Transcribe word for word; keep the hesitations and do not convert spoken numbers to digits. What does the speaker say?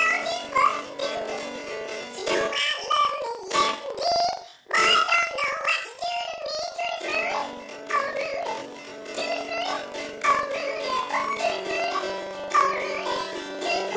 (no speech)